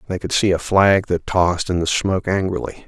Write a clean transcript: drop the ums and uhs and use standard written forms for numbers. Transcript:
They could see a flag that tossed in the smoke angrily.